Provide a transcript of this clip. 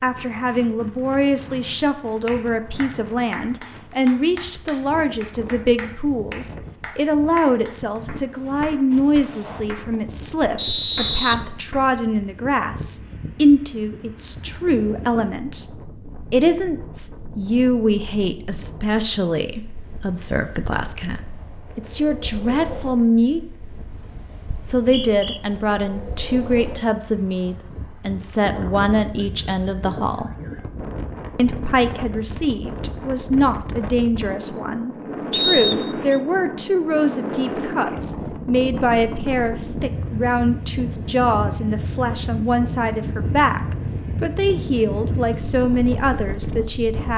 After having laboriously shuffled over a piece of land and reached the largest of the big pools, it allowed itself to glide noiselessly from its slip, a path trodden in the grass, into its true element. "It isn't you we hate especially," observed the Glass Cat. "It's your dreadful mead." So they did, and brought in 2 great tubs of mead, and set one at each end of the hall. The hint Pike had received was not a dangerous one. True, there were 2 rows of deep cuts, made by a pair of thick, round-toothed jaws in the flesh on one side of her back, but they healed like so many others that she had